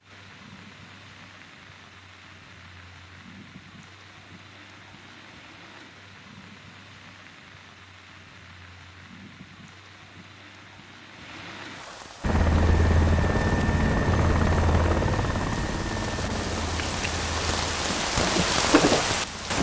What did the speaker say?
(no speech)